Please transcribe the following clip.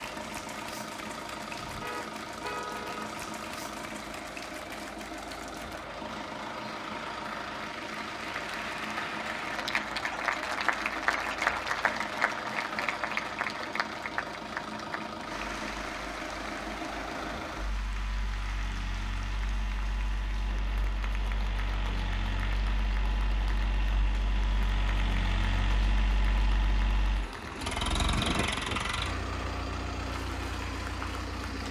(no speech)